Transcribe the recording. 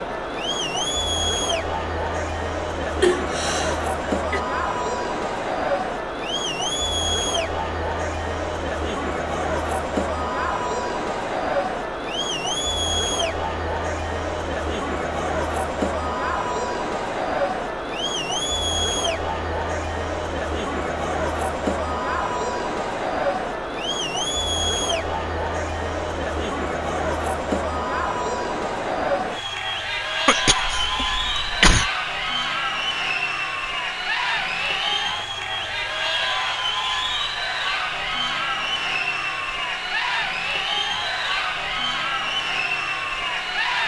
(no speech)